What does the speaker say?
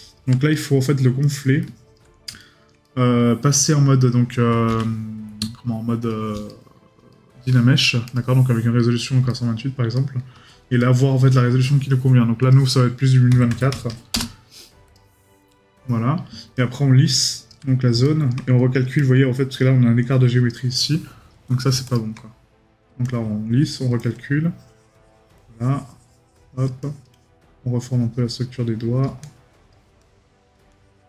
Donc là, il faut en fait le gonfler. Passer en mode, donc, en mode Dynamesh, d'accord, donc avec une résolution donc à 128 par exemple. Et là, voir en fait la résolution qui nous convient. Donc là, nous, ça va être plus du 1024. Voilà. Et après, on lisse donc la zone et on recalcule, vous voyez, en fait, parce que là, on a un écart de géométrie ici. Donc ça, c'est pas bon, quoi. Donc là, on lisse, on recalcule. Voilà. Hop. On reforme un peu la structure des doigts.